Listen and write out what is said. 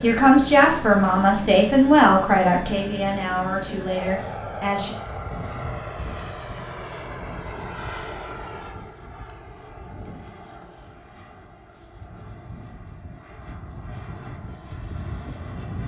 "Here comes Jasper, Mama, safe and well," cried Octavia an hour or two later, as she...